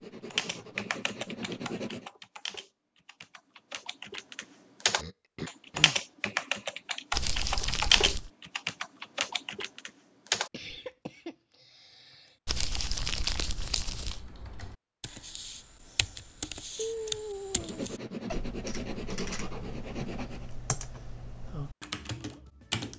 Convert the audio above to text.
(no speech)